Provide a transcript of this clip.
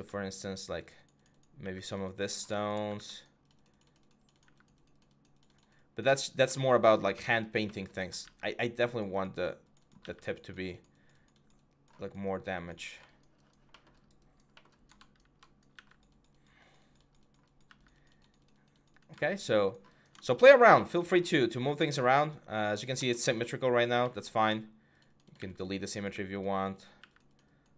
For instance, like maybe some of this stones. But that's more about like hand painting things. I definitely want the tip to be like more damage. Okay, so play around. Feel free to move things around. As you can see, it's symmetrical right now. That's fine. You can delete the symmetry if you want.